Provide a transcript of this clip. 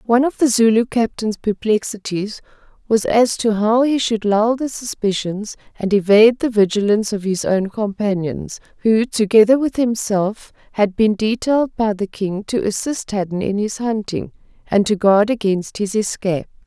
One of the Zulu captain's perplexities was as to how he should lull the suspicions and evade the vigilance of his own companions, who, together with himself, had been detailed by the king to assist Hadden in his hunting, and to guard against his escape.